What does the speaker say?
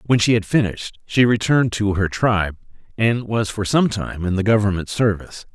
When she had finished, she returned to her tribe and was for some time in the government service.